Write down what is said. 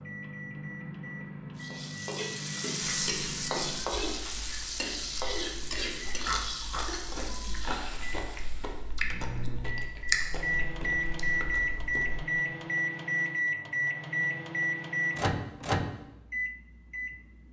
(no speech)